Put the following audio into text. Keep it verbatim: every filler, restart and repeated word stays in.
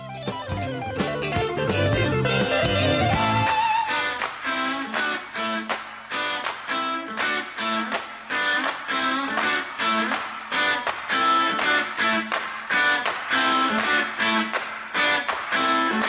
(no speech)